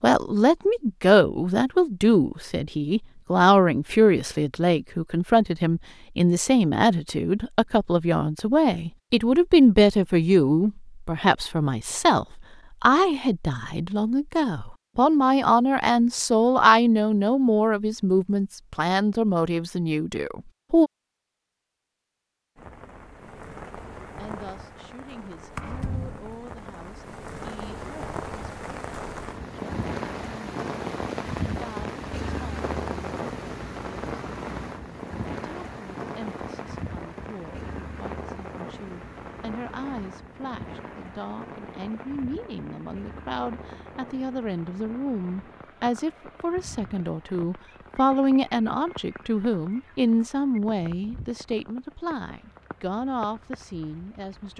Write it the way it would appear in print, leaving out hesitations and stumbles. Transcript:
"Well, let me go, that will do," said he, glowering furiously at Lake, who confronted him in the same attitude a couple of yards away. "It would have been better for you, perhaps for myself, I had died long ago. Upon my honor and soul, I know no more of his movements, plans, or motives than you do." And thus, shooting his arrow o'er the house, he emphasis upon the poor white satin shoe, and her eyes flashed with dark and angry meaning among the crowd at the other end of the room, as if for a second or two following an object to whom, in some way, the statement applied. Gone off the scene as Mr.